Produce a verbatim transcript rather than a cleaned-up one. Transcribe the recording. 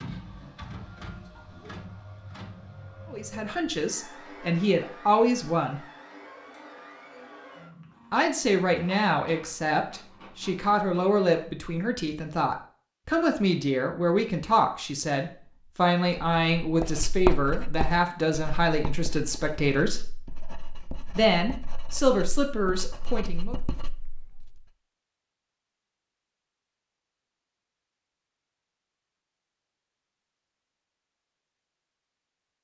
Always had hunches, and he had always won. I'd say right now, except she caught her lower lip between her teeth and thought. Come with me, dear, where we can talk, she said, finally eyeing with disfavor the half dozen highly interested spectators. Then, Silver Slippers pointing mo-